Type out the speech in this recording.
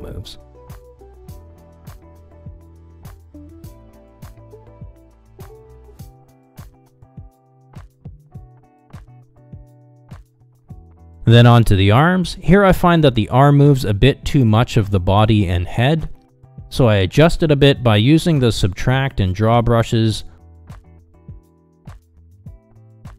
moves. Then on to the arms. Here I find that the arm moves a bit too much of the body and head, so I adjust it a bit by using the subtract and draw brushes.